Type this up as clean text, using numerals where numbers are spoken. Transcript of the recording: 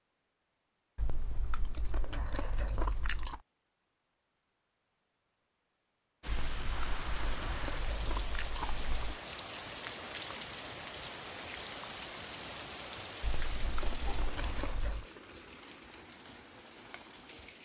(no speech)